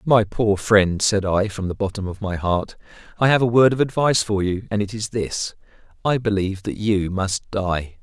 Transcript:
"My poor friend," said I from the bottom of my heart, "I have a word of advice for you, and it is this. I believe that you must die."